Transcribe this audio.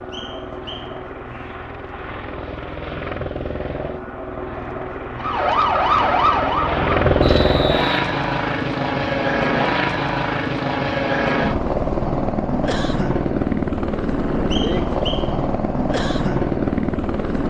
(no speech)